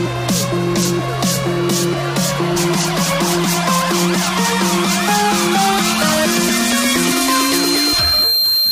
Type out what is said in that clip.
(no speech)